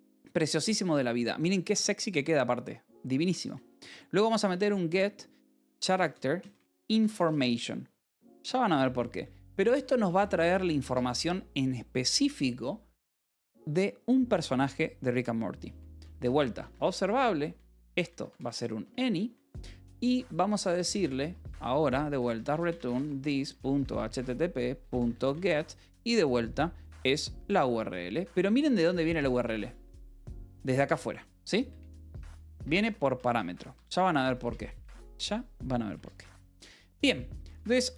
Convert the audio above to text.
Preciosísimo de la vida. Miren qué sexy que queda aparte. Divinísimo. Luego vamos a meter un get character information. Ya van a ver por qué. Pero esto nos va a traer la información en específico de un personaje de Rick and Morty. De vuelta, observable. Esto va a ser un any. Y vamos a decirle ahora de vuelta return this.http.get y de vuelta es la URL. Pero miren de dónde viene la URL. Desde acá afuera, ¿sí? Viene por parámetro. Ya van a ver por qué. Ya van a ver por qué. Bien, entonces